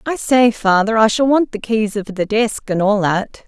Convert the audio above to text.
I say, Father, I shall want the keys of the desk and all that.